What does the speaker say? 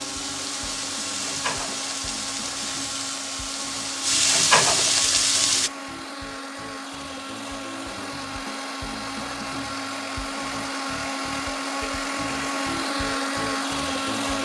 (no speech)